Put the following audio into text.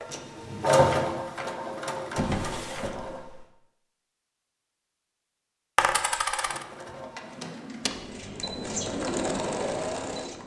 (no speech)